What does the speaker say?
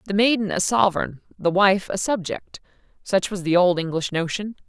the maiden a sovereign, the wife a subject. Such was the old English notion.